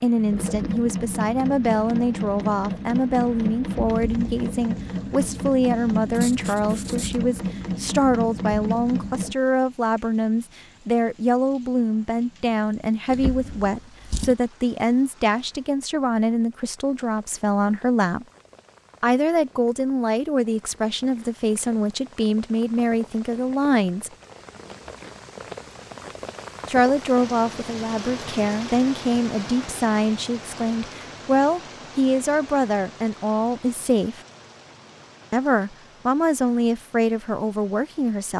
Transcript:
In an instant, he was beside Amabel and they drove off, Amabel leaning forward and gazing wistfully at her mother and Charles till she was startled by a long cluster of laburnums, their yellow bloom bent down and heavy with wet, so that the ends dashed against her bonnet and the crystal drops fell on her lap. Either that golden light or the expression of the face on which it beamed made Mary think of the lines. Charlotte drove off with elaborate care. Then came a deep sigh, and she exclaimed, "Well, he is our brother, and all is safe." "Never. Mamma is only afraid of her overworking herself.